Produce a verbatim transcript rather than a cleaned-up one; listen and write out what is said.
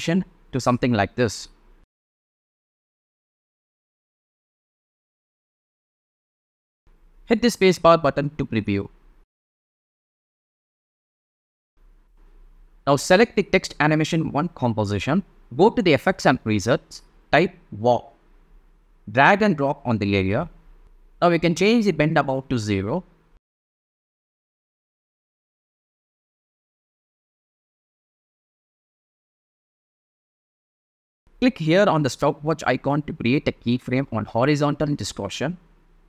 to something like this. Hit the spacebar button to preview. Now select the text animation one composition, go to the effects and presets, type wow. Drag and drop on the layer. Now we can change the bend amount to zero. Click here on the stopwatch icon to create a keyframe on horizontal distortion.